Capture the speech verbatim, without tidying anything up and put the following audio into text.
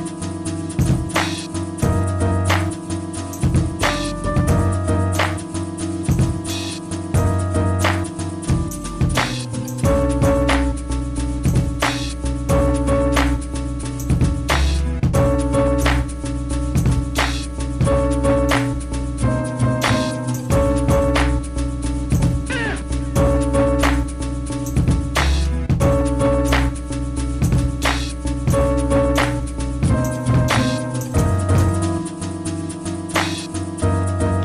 (no speech)